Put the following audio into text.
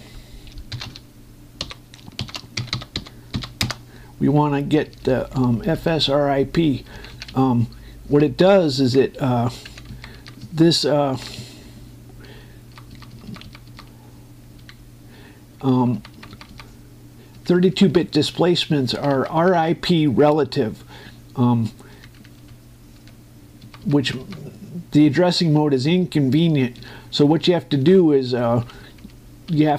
we want to get the FSRIP. What it does is it this 32-bit displacements are RIP relative, which the addressing mode is inconvenient. So what you have to do is you have